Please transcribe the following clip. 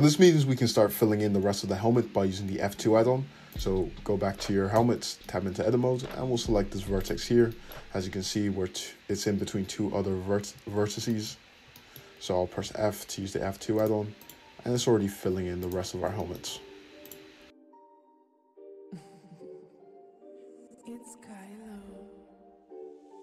This means we can start filling in the rest of the helmet by using the F2 add-on. So go back to your helmets, tab into edit mode, and we'll select this vertex here. As you can see, it's in between two other vertices. So I'll press F to use the F2 add-on, and it's already filling in the rest of our helmets. It's Kylo.